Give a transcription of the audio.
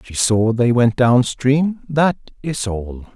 She saw they went downstream, that is all.